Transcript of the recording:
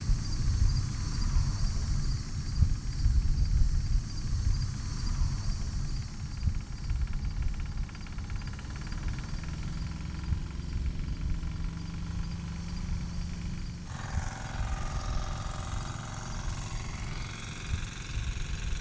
(no speech)